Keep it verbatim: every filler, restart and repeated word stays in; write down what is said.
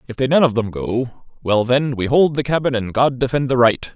If they none of them go, well then, we hold the cabin and God defend the right.